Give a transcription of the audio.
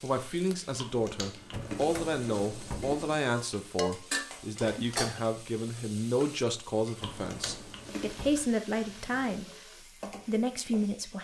For my feelings as a daughter, all that I know, all that I answer for, is that you can have given him no just cause of offense. It hastened the flight of time. The next few minutes were